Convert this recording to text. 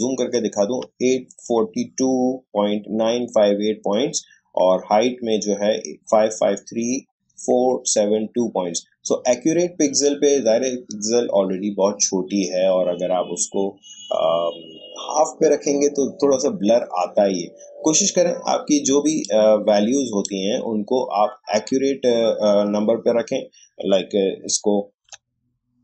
Zoom करके दिखा दूं 842.958 पॉइंट्स और हाइट में जो है 553472 पॉइंट्स। सो एक्यूरेट पिक्सल पे डायरेक्ट पिक्सल ऑलरेडी बहुत छोटी है और अगर आप उसको हाफ पे रखेंगे तो थोड़ा सा ब्लर आता ही है। कोशिश करें आपकी जो भी वैल्यूज होती हैं उनको आप एक्यूरेट नंबर पे रखें। लाइक इसको